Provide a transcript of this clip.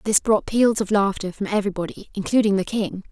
This brought peals of laughter from everybody, including the king,